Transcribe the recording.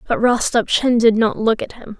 But Rostopchín did not look at him.